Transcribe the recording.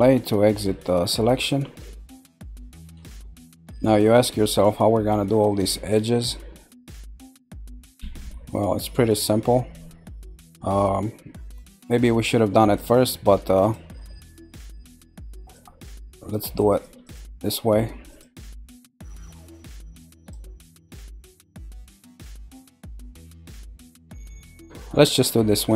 To exit the selection. Now you ask yourself how we're gonna do all these edges. Well, it's pretty simple. Maybe we should have done it first, but let's do it this way. Let's just do this one.